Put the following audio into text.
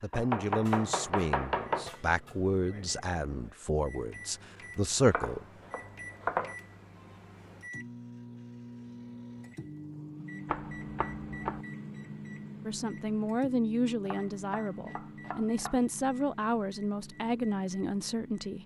The pendulum swings backwards and forwards. The circle. For something more than usually undesirable, and they spent several hours in most agonizing uncertainty.